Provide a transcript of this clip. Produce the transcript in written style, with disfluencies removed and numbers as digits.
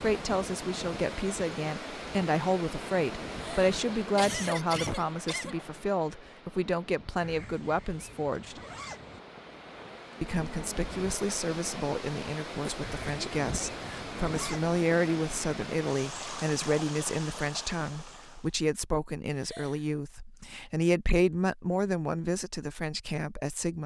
Fate tells us we shall get Pisa again, and I hold with the Fate. But I should be glad to know how the promise is to be fulfilled if we don't get plenty of good weapons forged. Become conspicuously serviceable in the intercourse with the French guests, from his familiarity with southern Italy and his readiness in the French tongue, which he had spoken in his early youth. And he had paid more than one visit to the French camp at Sigma.